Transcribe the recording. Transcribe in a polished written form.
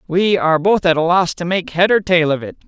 We are both at a loss to make head or tail of it.